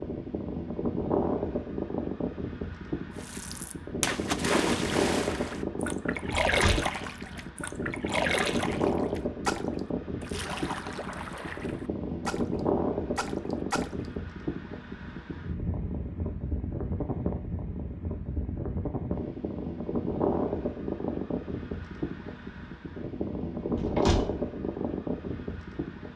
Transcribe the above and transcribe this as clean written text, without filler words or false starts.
(no speech)